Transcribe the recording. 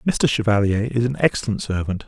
Mr. Chevalier is an excellent servant.